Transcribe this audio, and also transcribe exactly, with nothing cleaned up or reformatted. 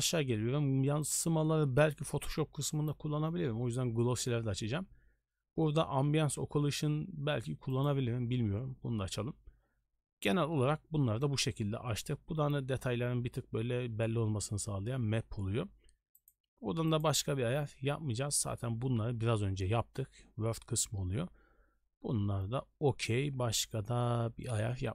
aşağı geliyor. Ben yansımaları belki Photoshop kısmında kullanabilirim. O yüzden Glossy'leri de açacağım. Burada Ambience Occlusion belki kullanabilirim. Bilmiyorum. Bunu da açalım. Genel olarak bunları da bu şekilde açtık. Bu da hani detayların bir tık böyle belli olmasını sağlayan map oluyor. Buradan da başka bir ayar yapmayacağız. Zaten bunları biraz önce yaptık. Word kısmı oluyor. Bunlar da okey. Başka da bir ayar yap.